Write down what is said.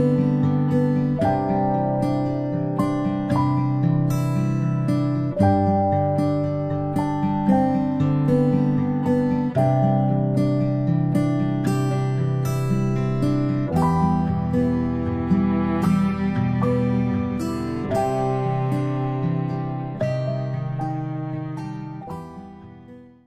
(no speech)